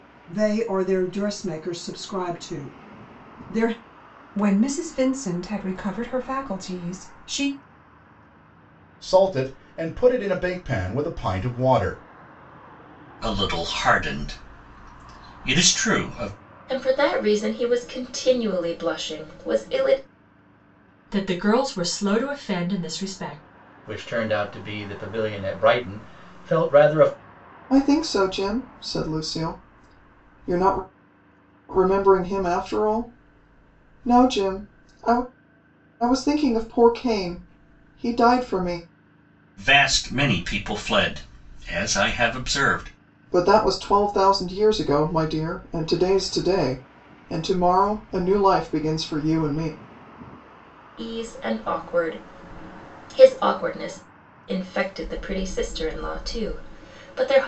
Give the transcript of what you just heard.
they or their dressmakers subscribe to. When Mrs. Vincent had recovered her faculties, she salt it and put it in a bake pan with a pint of water. A little hardened. It is true. And for that reason he was continually blushing, was that the girls were slow to offend in this respect. Which turned out to be the pavilion at Brighton, felt rather I think so, Jim, said Lucille. You're not remembering him after all? No, Jim. I was thinking of poor Cain. He died for me. Vast many people fled, as I have observed. But that was 12,000 years ago, my dear, and today's today. And tomorrow a new life begins for you and me. Ease and awkward. His awkwardness infected the pretty sister-in-law, too. But their